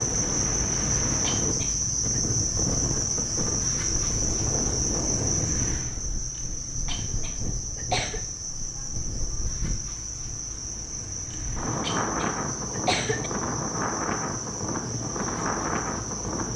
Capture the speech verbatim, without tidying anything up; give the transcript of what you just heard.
(no speech)